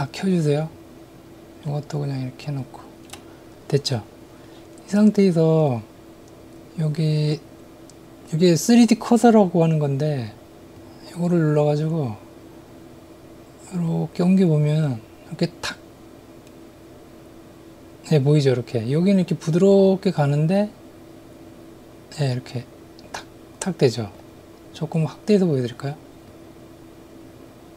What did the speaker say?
켜주세요. 이것도 그냥 이렇게 해놓고 됐죠? 이 상태에서 여기 이게 3D 커서라고 하는 건데 이거를 눌러가지고 이렇게 옮겨보면 이렇게 탁 보이죠? 이렇게 여기는 이렇게 부드럽게 가는데 이렇게 탁 되죠? 조금 확대해서 보여드릴까요?